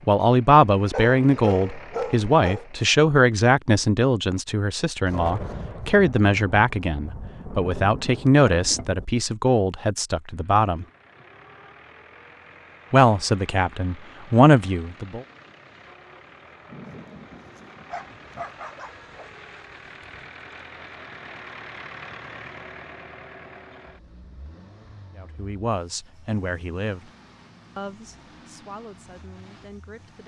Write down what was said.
While Ali Baba was burying the gold, his wife, to show her exactness and diligence to her sister-in-law, carried the measure back again, but without taking notice that a piece of gold had stuck to the bottom. "Well," said the captain, "one of you, the bull..." out who he was and where he lived. Swallowed suddenly, then gripped the